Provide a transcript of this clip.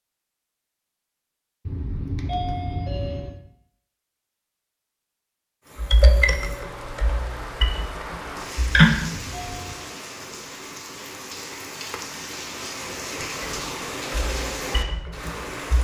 (no speech)